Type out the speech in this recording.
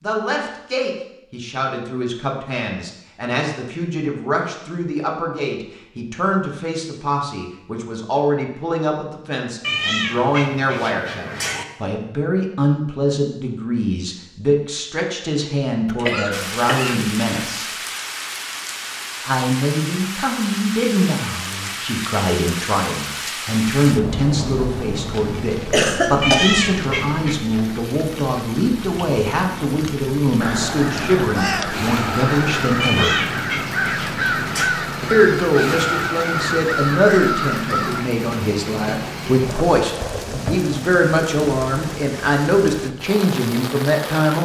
"The left gate!" he shouted through his cupped hands, and as the fugitive rushed through the upper gate, he turned to face the posse, which was already pulling up at the fence and drawing their wire cutters. By very unpleasant degrees, Vic stretched his hand toward that growling menace. "I made him come, didn't I?" she cried in triumph, and turned a tense little face toward Vic. But the instant her eyes moved, the wolf dog leaped away half the width of the room and stood shivering, more devilish than ever. "Here, go," Mr. Flynn said, another attempt had been made on his life with Hoist. He was very much alarmed, and I noticed a change in him from that time on.